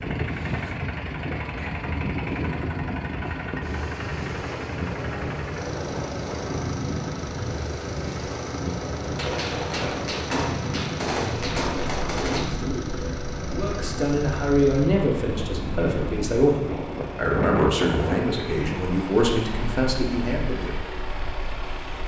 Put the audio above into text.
Works done in a hurry are never finished as perfectly as they ought to be. I remember a certain famous occasion when you forced me to confess that you had been raped.